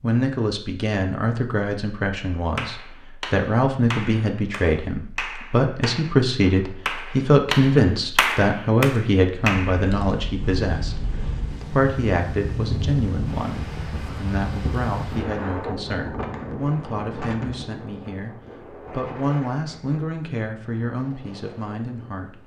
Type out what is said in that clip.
When Nicholas began, Arthur Gride's impression was that Ralph Nickleby had betrayed him, but as he proceeded, he felt convinced that, however he had come by the knowledge he possessed, the part he acted was a genuine one, and that with Ralph he had no concern. One thought of him who sent me here, but one last lingering care for your own peace of mind and heart,